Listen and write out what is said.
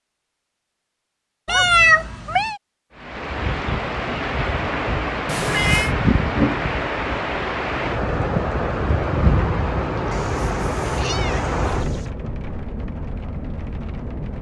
(no speech)